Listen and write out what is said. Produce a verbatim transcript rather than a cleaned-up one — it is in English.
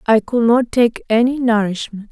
I could not take any nourishment.